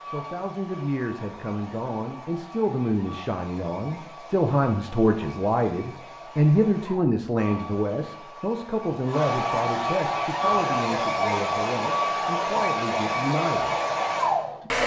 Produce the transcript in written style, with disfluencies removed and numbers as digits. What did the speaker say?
So thousands of years have come and gone, and still the moon is shining on, still Hyman's torch is lighted, and hitherto in this land of the West, most couples in love have thought it best to follow the ancient way of the West and quietly get united.